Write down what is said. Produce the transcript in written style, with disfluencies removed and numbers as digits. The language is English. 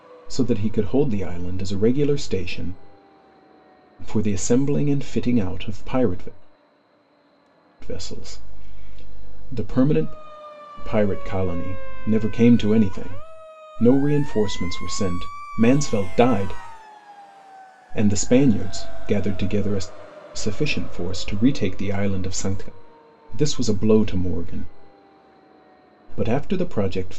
so that he could hold the island as a regular station for the assembling and fitting out of pirate vessels. The permanent pirate colony never came to anything. No reinforcements were sent. Mansvelt died, and the Spaniards gathered together a sufficient force to retake the island of St. This was a blow to Morgan. But after the project